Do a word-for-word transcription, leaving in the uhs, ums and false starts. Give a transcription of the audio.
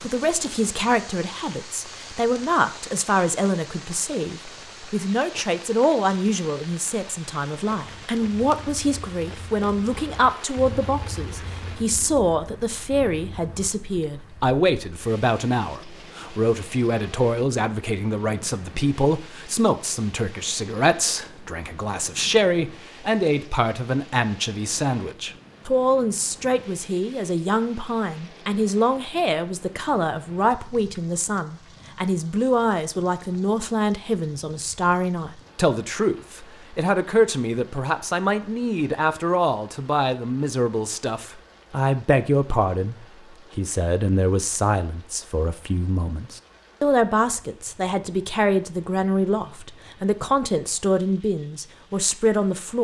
For the rest of his character and habits, they were marked, as far as Eleanor could perceive, with no traits at all unusual in his sex and time of life. And what was his grief when, on looking up toward the boxes, he saw that the fairy had disappeared. I waited for about an hour, wrote a few editorials advocating the rights of the people, smoked some Turkish cigarettes, drank a glass of sherry, and ate part of an anchovy sandwich. Tall and straight was he as a young pine, and his long hair was the colour of ripe wheat in the sun, and his blue eyes were like the Northland heavens on a starry night. Tell the truth, it had occurred to me that perhaps I might need, after all, to buy the miserable stuff. I beg your pardon, he said, and there was silence for a few moments. In their baskets they had to be carried to the granary loft, and the contents stored in bins or spread on the floor.